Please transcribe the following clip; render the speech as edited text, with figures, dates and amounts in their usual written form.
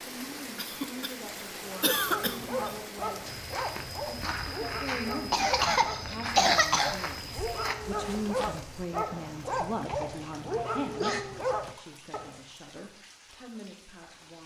Which means that a brave man's blood will be on my hands, she said with a shudder. 10 minutes past 1.